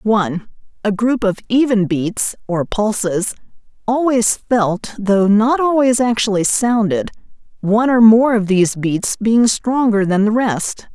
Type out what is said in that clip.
1. A group of even beats, or pulses, always felt, though not always actually sounded, one or more of these beats being stronger than the rest.